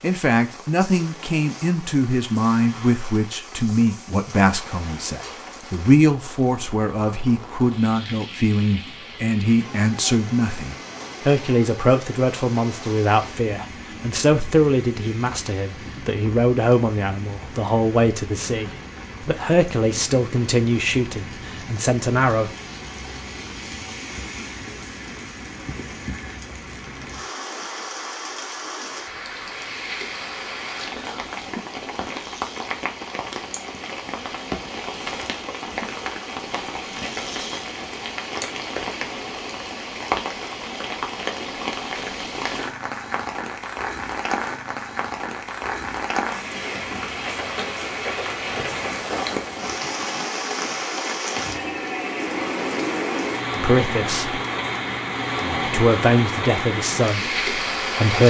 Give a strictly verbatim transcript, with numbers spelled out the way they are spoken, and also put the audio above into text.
In fact, nothing came into his mind with which to meet what Bascombe said, the real force whereof he could not help feeling, and he answered nothing. Hercules approached the dreadful monster without fear, and so thoroughly did he master him that he rode home on the animal the whole way to the sea. But Hercules still continued shooting, and sent an arrow Pirithous to avenge the death of his son, and her